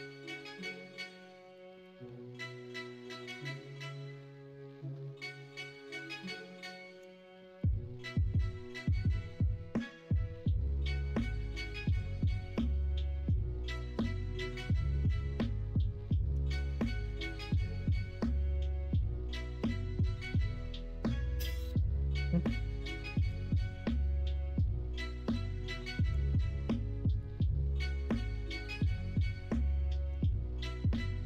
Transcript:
(no speech)